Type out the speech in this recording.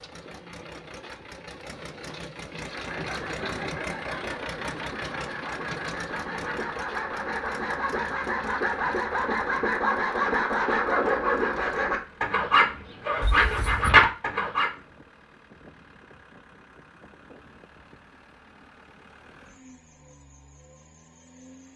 (no speech)